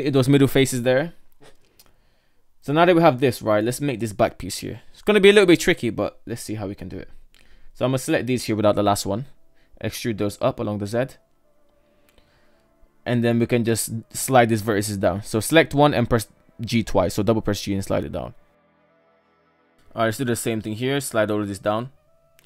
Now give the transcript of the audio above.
those middle faces there. So now that we have this, right, let's make this back piece here. It's going to be a little bit tricky, but let's see how we can do it. So I'm going to select these here without the last one. Extrude those up along the Z. And then we can just slide these vertices down. So select one and press G twice. So double press G and slide it down. Alright, let's do the same thing here. Slide all of this down.